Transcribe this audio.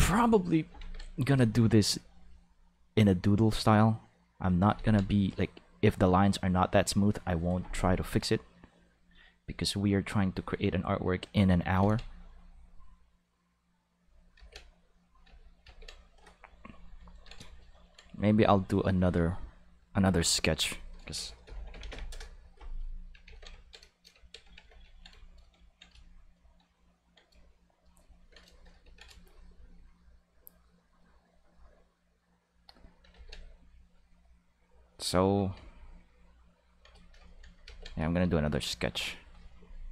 probably gonna do this in a doodle style. I'm not gonna be like, if the lines are not that smooth, I won't try to fix it, because we are trying to create an artwork in an hour. Maybe I'll do another sketch, because so yeah, I'm gonna do another sketch.